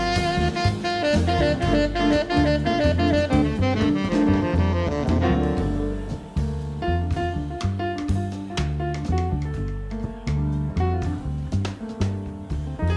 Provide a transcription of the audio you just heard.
(no speech)